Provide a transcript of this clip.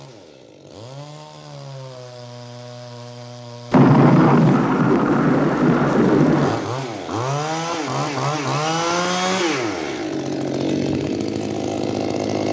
(no speech)